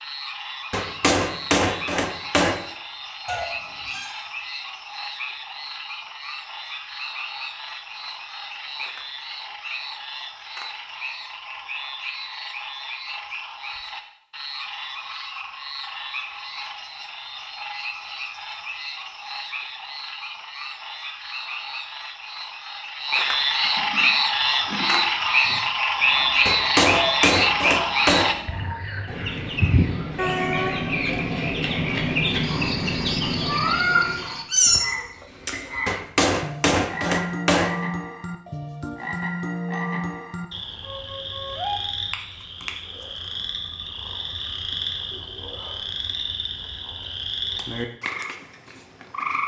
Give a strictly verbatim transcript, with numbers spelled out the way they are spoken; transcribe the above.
There